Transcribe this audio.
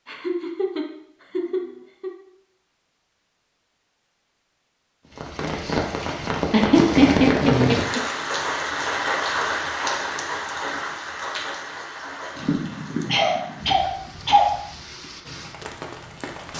(no speech)